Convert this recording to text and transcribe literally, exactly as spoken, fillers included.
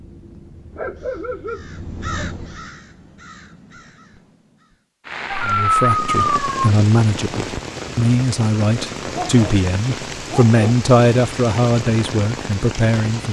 Refractory and unmanageable. Me as I write, two p m, from men tired after a hard day's work and preparing for